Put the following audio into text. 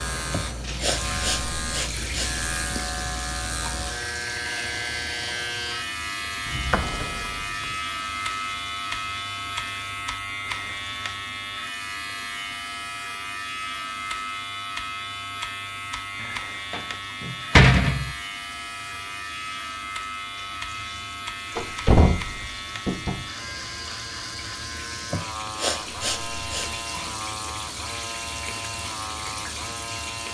(no speech)